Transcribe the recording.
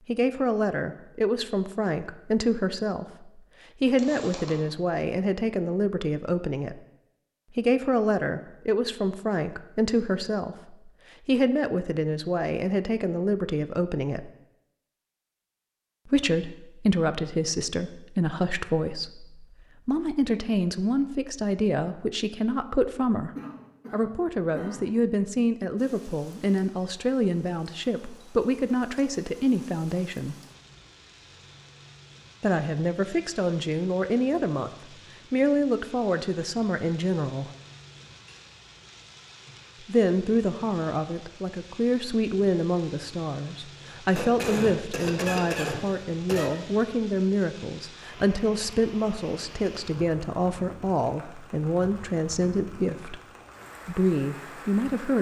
He gave her a letter. It was from Frank, and to herself. He had met with it in his way, and had taken the liberty of opening it. He gave her a letter. It was from Frank, and to herself. He had met with it in his way, and had taken the liberty of opening it. "Richard," interrupted his sister, in a hushed voice, "Mamma entertains one fixed idea which she cannot put from her. A report arose that you had been seen at Liverpool in an Australian-bound ship, but we could not trace it to any foundation." "But I have never fixed on June or any other month, merely looked forward to the summer in general." Then, through the horror of it, like a clear sweet wind among the stars, I felt the lift and drive of heart and will working their miracles until spent muscles tensed again to offer all in one transcendent gift. Breathe. You might have heard